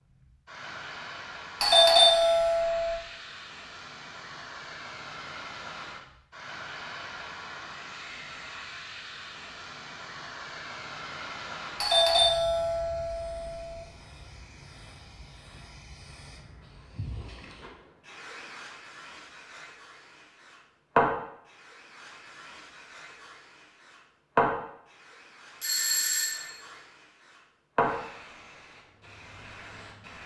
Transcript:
(no speech)